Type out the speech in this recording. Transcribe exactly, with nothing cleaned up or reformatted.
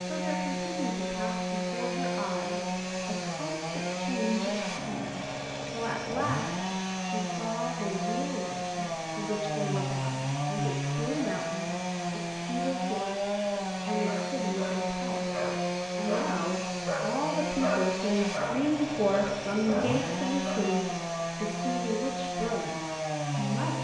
So the proceedings passed before her eyes a constant change of scene, till at last she saw the wheeling to which they were bound, with its blue mountains, its cedar forests, and its city of hotels. And now all the people came streaming forth from the gates of the city to see the rich brilliance.